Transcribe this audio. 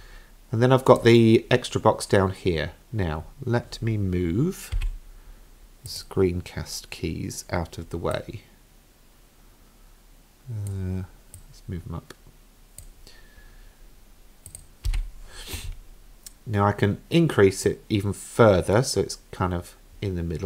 And then I've got the extra box down here. Now, let me move the screencast keys out of the way. Let's move them up. Now I can increase it even further so it's kind of in the middle.